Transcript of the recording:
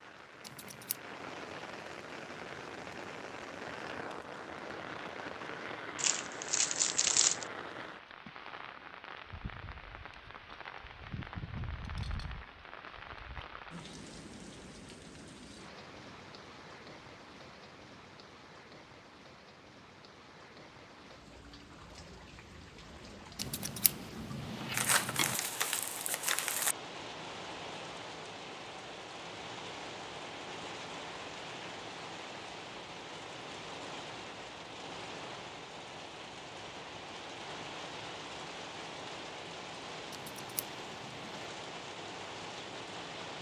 (no speech)